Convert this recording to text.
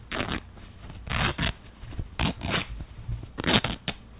(no speech)